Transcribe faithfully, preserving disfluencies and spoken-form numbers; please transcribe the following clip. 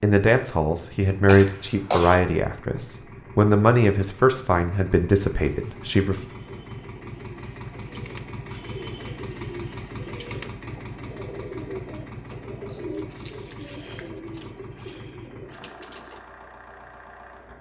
In the dance halls, he had married a cheap variety actress. When the money of his first find had been dissipated, she refused.